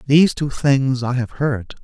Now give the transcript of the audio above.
These two things I have heard,